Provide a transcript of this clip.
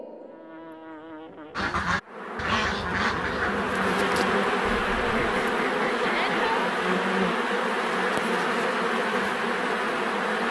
(no speech)